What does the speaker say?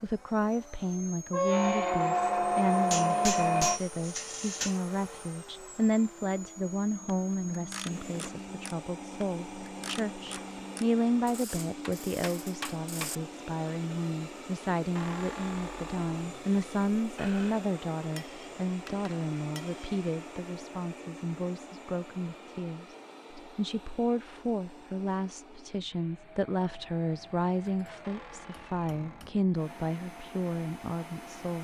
With a cry of pain like a wounded beast, Anna ran hither and thither, seeking a refuge, and then fled to the one home and resting place of the troubled soul, church. Kneeling by the bed was the eldest daughter of the expiring woman, reciting the litany of the dying, and the sons and another daughter and daughter-in-law repeated the responses in voices broken with tears. And she poured forth her last petitions that left her as rising flakes of fire kindled by her pure and ardent soul.